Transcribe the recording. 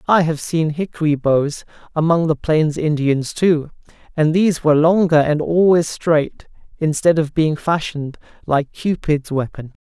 I have seen hickory bows among the Plains Indians too, and these were longer and always straight, instead of being fashioned like Cupid's weapon.